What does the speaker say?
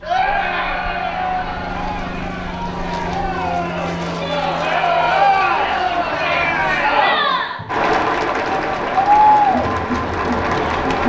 (no speech)